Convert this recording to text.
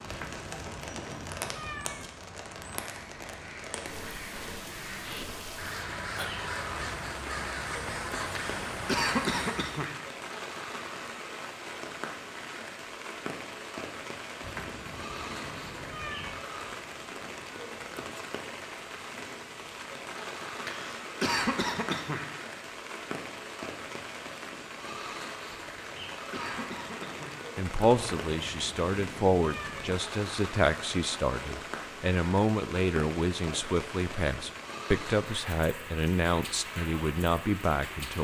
Impulsively, she started forward just as the taxi started, and a moment later, whizzing swiftly past, picked up his hat and announced that he would not be back until